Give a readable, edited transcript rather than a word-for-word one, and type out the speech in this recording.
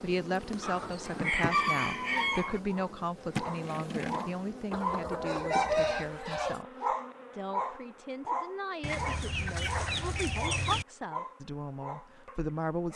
But he had left himself no second task now. There could be no conflict any longer. The only thing he had to do was to take care of himself. Don't pretend to deny it, because you know everybody talks of. Duomo, for the marble was